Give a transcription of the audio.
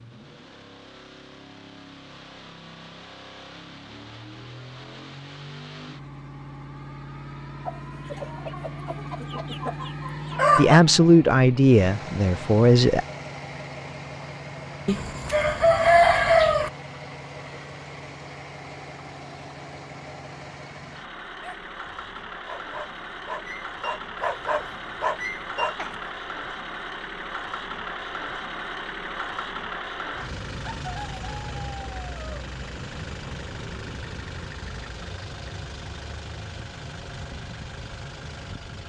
The absolute idea, therefore, is